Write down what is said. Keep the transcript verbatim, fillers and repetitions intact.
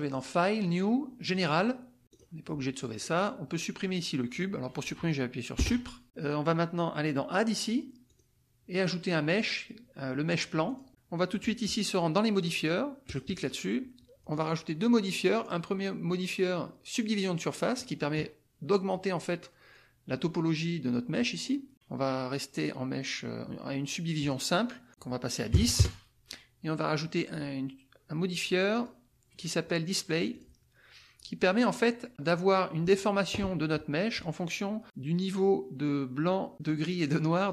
Je vais dans File, New, Général. On n'est pas obligé de sauver ça. On peut supprimer ici le cube. Alors pour supprimer, je vais appuyer sur Supr. Euh, on va maintenant aller dans Add ici et ajouter un mesh, euh, le mesh plan. On va tout de suite ici se rendre dans les modifieurs. Je clique là-dessus. On va rajouter deux modifieurs. Un premier modifieur subdivision de surface qui permet d'augmenter en fait la topologie de notre mesh ici. On va rester en mesh euh, à une subdivision simple qu'on va passer à dix. Et on va rajouter un, un modifieur qui s'appelle Display, qui permet en fait d'avoir une déformation de notre mesh en fonction du niveau de blanc, de gris et de noir